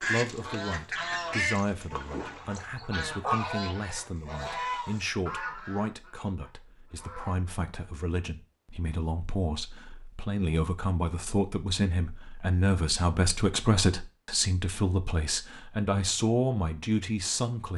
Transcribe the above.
Love of the right, desire for the right, unhappiness with anything less than the right. In short, right conduct is the prime factor of religion. He made a long pause, plainly overcome by the thought that was in him, and nervous how best to express it. It seemed to fill the place, and I saw my duty sun clear.